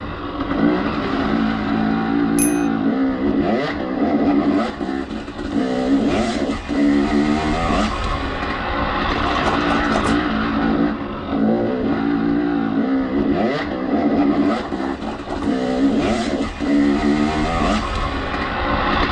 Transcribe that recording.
(no speech)